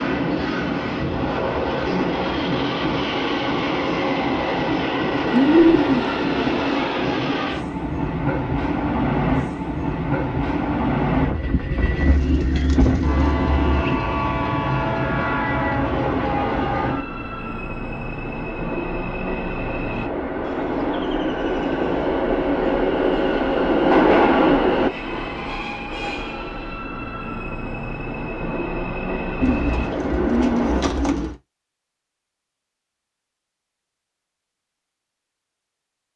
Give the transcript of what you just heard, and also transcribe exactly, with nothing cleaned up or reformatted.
(no speech)